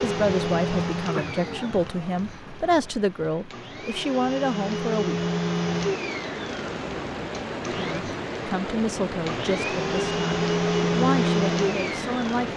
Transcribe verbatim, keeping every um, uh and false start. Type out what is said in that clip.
His brother's wife had become objectionable to him, but as to the girl, if she wanted a home for a week, come to Mistletoe just at this time. Why should it be so unlike